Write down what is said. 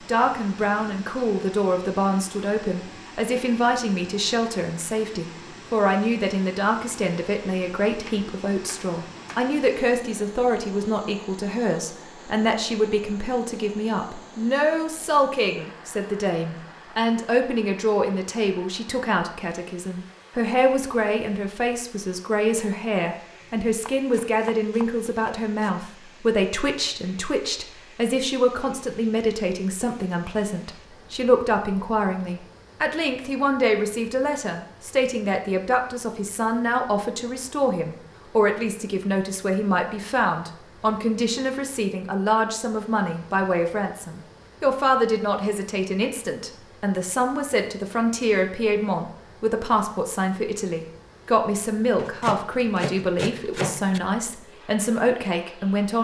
Dark and brown and cool, the door of the barn stood open, as if inviting me to shelter and safety, for I knew that in the darkest end of it lay a great heap of oat straw. I knew that Kirsty's authority was not equal to hers, and that she would be compelled to give me up. "No sulking," said the dame, and opening a drawer in the table, she took out a catechism. Her hair was grey, and her face was as grey as her hair, and her skin was gathered in wrinkles about her mouth, where they twitched and twitched, as if she were constantly meditating something unpleasant. She looked up inquiringly. At length he one day received a letter, stating that the abductors of his son now offered to restore him, or at least to give notice where he might be found, on condition of receiving a large sum of money by way of ransom. Your father did not hesitate an instant, and the sum was sent to the frontier of Piedmont, with a passport signed for Italy. Got me some milk, half cream I do believe, it was so nice, and some oat cake, and went on